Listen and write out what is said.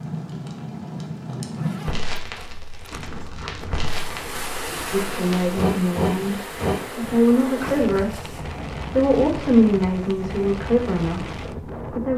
They were not clever. There were also many maidens who were clever enough, but they